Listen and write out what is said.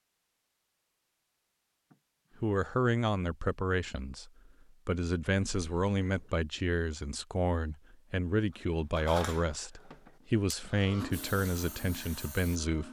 who were hurrying on their preparations, but his advances were only met by jeers and scorn, and ridiculed by all the rest. He was fain to turn his attention to Ben Zoof,